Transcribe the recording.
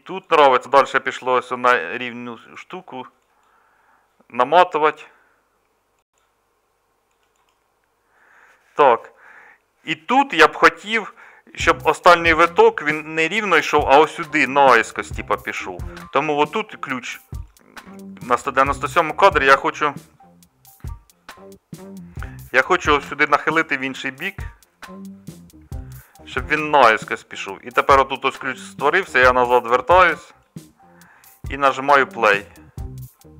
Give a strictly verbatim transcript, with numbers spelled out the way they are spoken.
тут нравиться. Далі пішло ось на рівну штуку. Наматувати. Так. І тут я б хотів, щоб останній виток він не рівно йшов, а ось сюди, наїскось, типа, пішов. Тому отут ключ на сто дев'яносто сьомому кадрі я хочу... Я хочу ось сюди нахилити в інший бік, щоб він наїскось пішов. І тепер отут ось ключ створився, я назад вертаюсь і нажимаю play.